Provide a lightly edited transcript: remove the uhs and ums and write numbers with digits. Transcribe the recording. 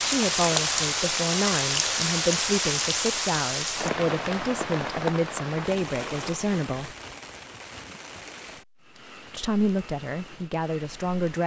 He had fallen asleep before 9, and had been sleeping for 6 hours before the faintest hint of a midsummer daybreak was discernible. Each time he looked at her, he gathered a stronger dread